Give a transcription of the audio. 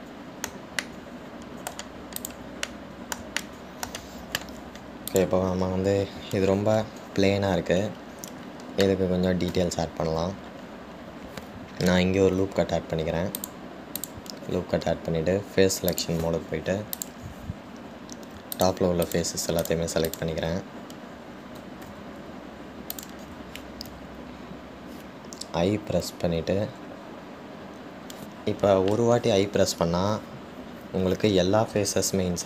Okay, இப்போ நம்ம வந்து இது ரொம்ப பிளெயினாக இருக்குது. இதுக்கு கொஞ்சம் டீட்டெயில்ஸ் ஆட் பண்ணலாம். நான் இங்கே ஒரு லூப் கட் ஆட் பண்ணிக்கிறேன். லூப் கட் ஆட் பண்ணிவிட்டு ஃபேஸ் செலெக்ஷன் மோடுக்கு போய்ட்டு டாப்பில் உள்ள ஃபேஸஸ் எல்லாத்தையுமே செலக்ட் பண்ணிக்கிறேன். ஐ ப்ரெஸ் பண்ணிவிட்டு இப்போ ஒரு வாட்டி ஐ ப்ரெஸ் பண்ணால் உங்களுக்கு எல்லா ஃபேஸஸுமே